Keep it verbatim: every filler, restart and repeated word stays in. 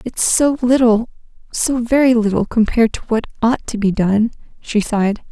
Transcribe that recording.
It's so little, so very little compared to what ought to be done, she sighed.